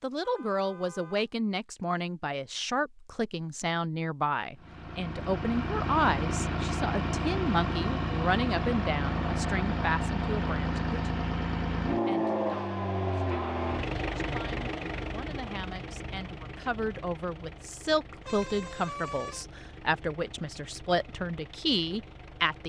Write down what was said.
The little girl was awakened next morning by a sharp clicking sound nearby, and opening her eyes, she saw a tin monkey running up and down a string fastened to a branch of the tree. And each climbed one of the hammocks and were covered over with silk-quilted comfortables, after which Mr. Split turned a key at the